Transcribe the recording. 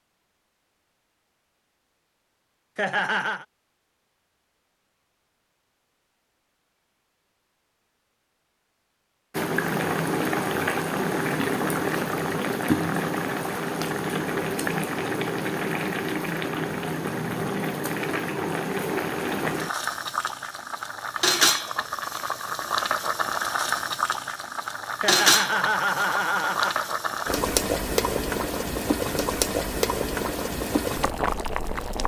(no speech)